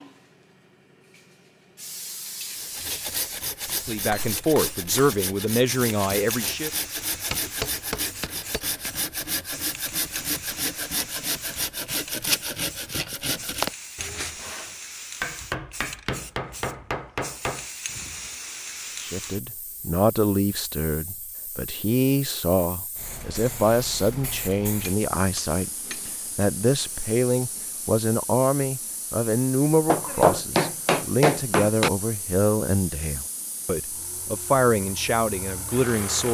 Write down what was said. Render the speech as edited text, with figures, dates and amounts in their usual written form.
Back and forth, observing with a measuring eye every shift. Shifted, not a leaf stirred, but he saw, as if by a sudden change in the eyesight, that this paling was an army of innumerable crosses linked together over hill and dale. Of firing and shouting and of glittering swords.